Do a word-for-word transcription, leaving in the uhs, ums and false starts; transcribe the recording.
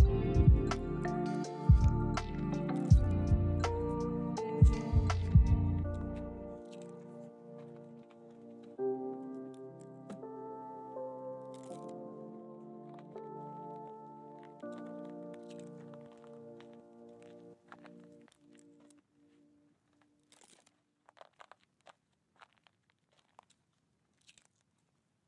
(no speech)